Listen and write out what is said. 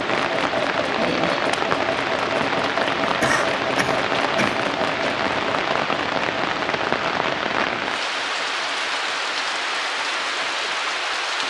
(no speech)